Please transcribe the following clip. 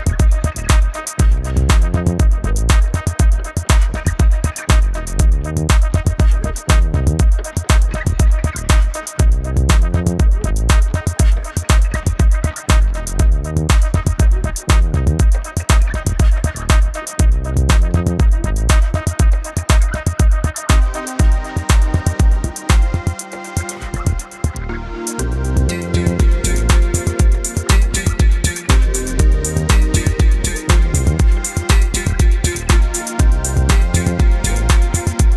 (no speech)